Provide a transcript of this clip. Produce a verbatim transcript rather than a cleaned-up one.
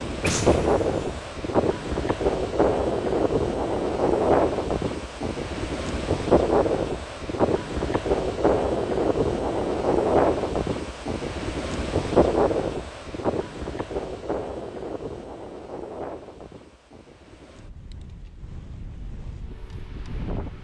(no speech)